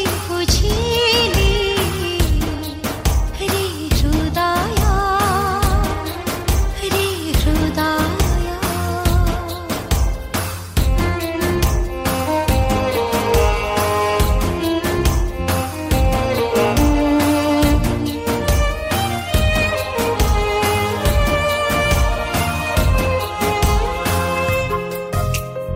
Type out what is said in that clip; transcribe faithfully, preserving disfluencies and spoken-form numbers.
(no speech)